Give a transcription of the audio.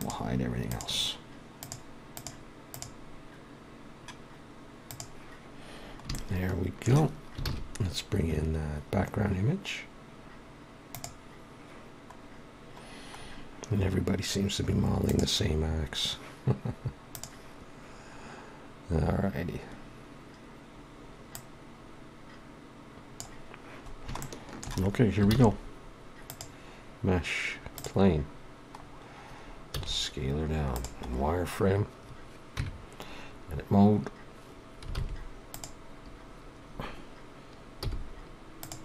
We'll hide everything else. There we go. Let's bring in that background image. And everybody seems to be modeling the same axe. Alrighty. Okay, here we go. Mesh, plane. Scalar down. And wireframe. Edit mode.